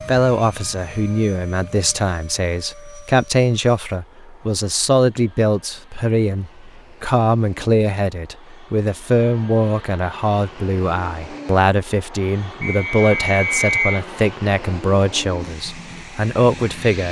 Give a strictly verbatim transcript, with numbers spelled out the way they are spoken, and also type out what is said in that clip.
fellow officer who knew him at this time says, Captain Joffre was a solidly built Parian, calm and clear-headed, with a firm walk and a hard blue eye. A lad of fifteen, with a bullet head set upon a thick neck and broad shoulders, an awkward figure